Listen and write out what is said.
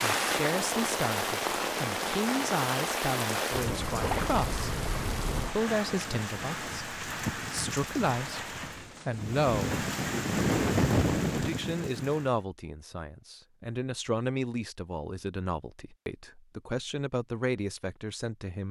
had scarcely started, when the king's eyes fell on a great white cross. He pulled out his tinderbox, struck a light, and lo! Prediction is no novelty in science, and in astronomy least of all is it a novelty. The question about the radius vector sent to him